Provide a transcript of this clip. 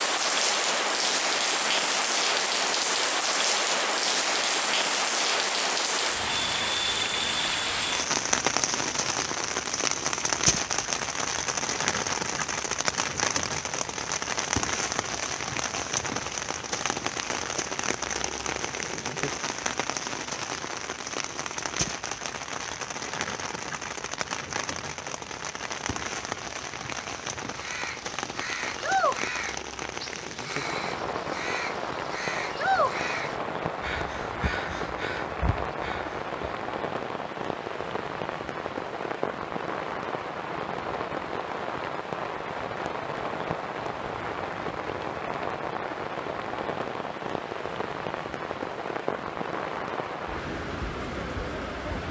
(no speech)